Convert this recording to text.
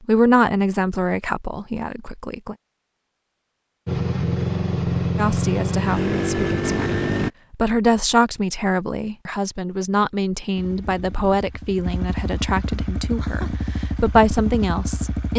We were not an exemplary couple, he added quickly, curiosity as to how he would speak its back. But her death shocked me terribly. Her husband was not maintained by the poetic feeling that had attracted him to her, but by something else.